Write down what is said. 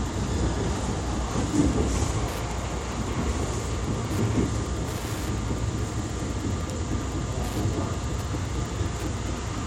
(no speech)